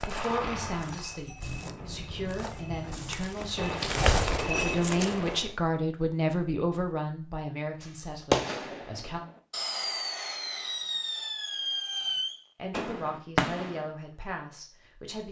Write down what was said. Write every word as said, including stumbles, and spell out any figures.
before we sound asleep, secure in an eternal certainty that the domain which it guarded would never be overrun by American settlers, as Cal entered the Rockies by the Yellowhead Pass, which had